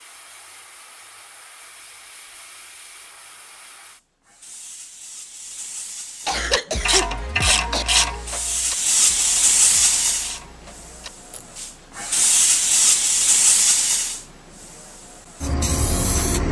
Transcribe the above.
(no speech)